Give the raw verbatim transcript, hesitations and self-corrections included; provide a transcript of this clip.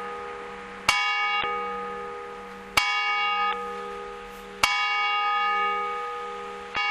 (no speech)